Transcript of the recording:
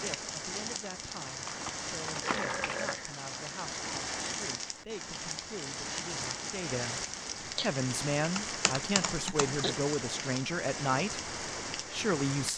if, at the end of that time, Carolyn Smith did not come out of the house across the street, they could conclude that she did not stay there. Heavens, man, I can't persuade her to go with a stranger at night. Surely you